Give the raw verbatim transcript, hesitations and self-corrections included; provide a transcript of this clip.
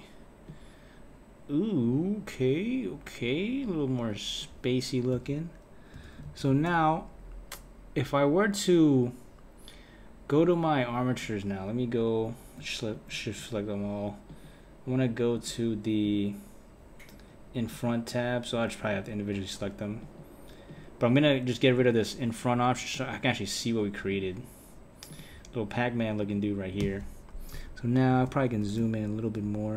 Ooh, okay, okay, a little more spacey looking. So now, if I were to go to my armatures now, let me go shift select them all. I want to go to the in front tab, so I just probably have to individually select them. But I'm gonna just get rid of this in front option so I can actually see what we created. Little Pac-Man looking dude right here. So now I probably can zoom in a little bit more.